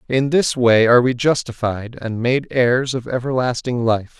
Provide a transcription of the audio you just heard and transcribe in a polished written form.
In this way are we justified and made heirs of everlasting life.